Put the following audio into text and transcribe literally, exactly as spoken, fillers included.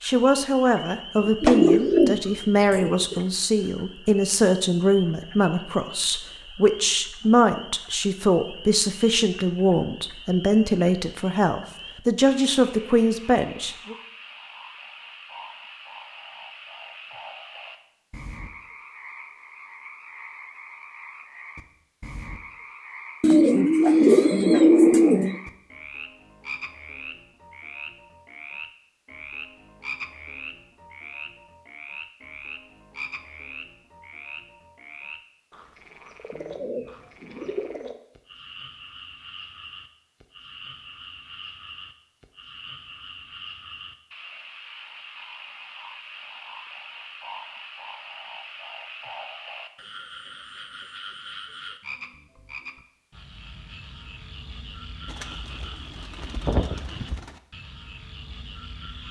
She was, however, of opinion that if Mary was concealed in a certain room at Manor Cross, which might, she thought, be sufficiently warmed and ventilated for health, the judges of the Queen's Bench